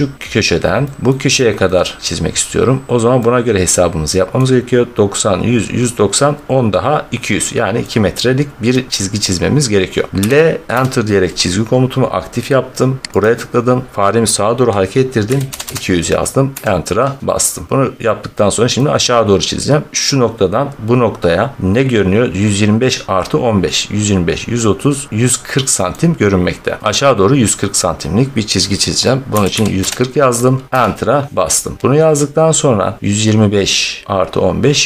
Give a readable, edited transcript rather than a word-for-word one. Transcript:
şu köşeden bu köşeye kadar çizmek istiyorum. O zaman buna göre hesabımızı yapmamız gerekiyor. 90, 100, 190, 10 daha 200. Yani 2 metrelik bir çizgi çizmemiz gerekiyor. L enter diyerek çizgi komutumu aktif yaptım. Buraya tıkladım. Faremi sağa doğru hareket ettirdim. 200 yazdım. Enter'a bastım. Bunu yaptıktan sonra şimdi aşağı doğru çizeceğim. Şu noktadan bu noktaya ne görünüyor? 125 artı 15. 125, 130, 140 santim görünmekte. Aşağı doğru 140 santimlik bir çizgi çizeceğim. Bunun için 140 yazdım. Enter'a bastım. Bunu yazdıktan sonra 125 artı 15